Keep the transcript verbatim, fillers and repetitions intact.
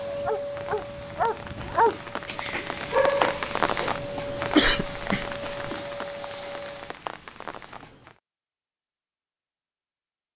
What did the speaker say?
(no speech)